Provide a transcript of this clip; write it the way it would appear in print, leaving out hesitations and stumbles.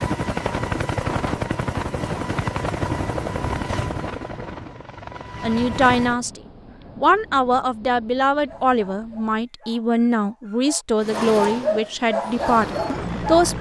A new dynasty. 1 hour of their beloved Oliver might even now restore the glory which had departed. Those